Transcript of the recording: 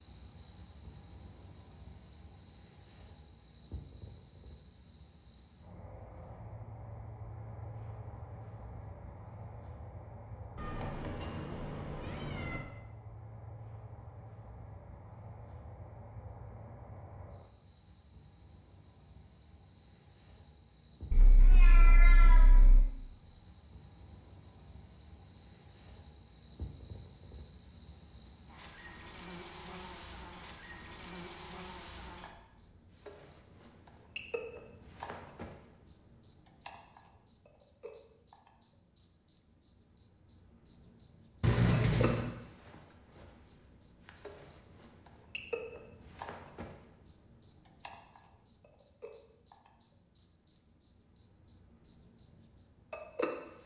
(no speech)